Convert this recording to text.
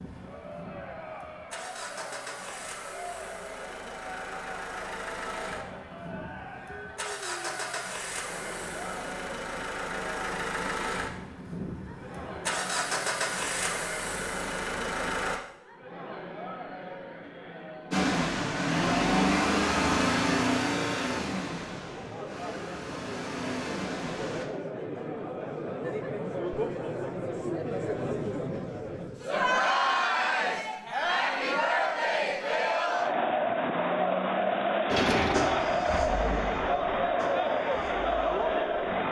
(no speech)